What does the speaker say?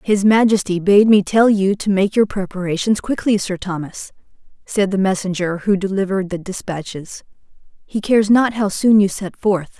"His Majesty bade me tell you to make your preparations quickly, Sir Thomas," said the messenger who delivered the dispatches. "He cares not how soon you set forth,